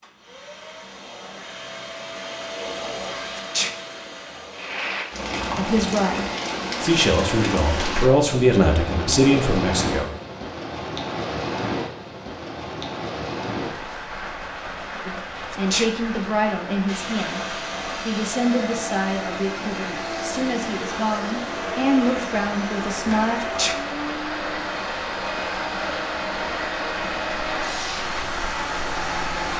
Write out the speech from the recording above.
of his ride. Seashells from the Gulf, pearls from the Atlantic, and obsidian from Mexico. And taking the bridle in his hand, he descended the side of the acclivity as soon as he was gone, and looked round with a smile.